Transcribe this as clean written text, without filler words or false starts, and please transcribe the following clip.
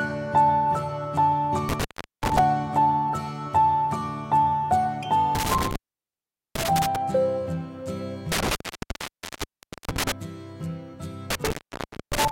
(no speech)